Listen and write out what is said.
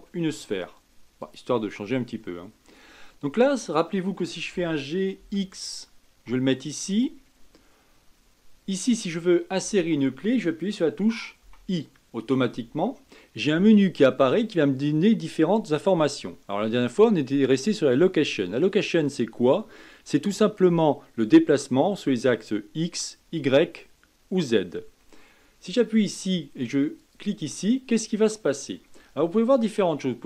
une sphère, histoire de changer un petit peu. Hein. Donc là, rappelez-vous que si je fais un GX, je vais le mettre ici. Ici, si je veux insérer une clé, je vais appuyer sur la touche I. Automatiquement, j'ai un menu qui apparaît qui va me donner différentes informations. Alors la dernière fois, on était resté sur la location. La location, c'est quoi? C'est tout simplement le déplacement sur les axes X, Y ou Z. Si j'appuie ici et je clique ici, qu'est-ce qui va se passer? Alors vous pouvez voir différentes choses.